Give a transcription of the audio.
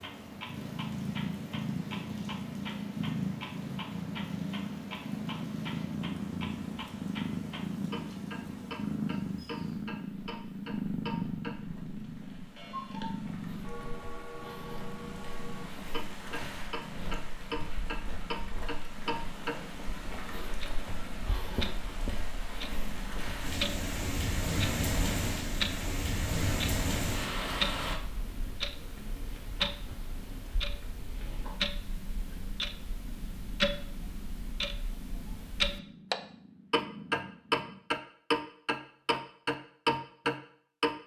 (no speech)